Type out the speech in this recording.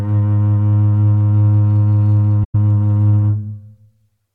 (no speech)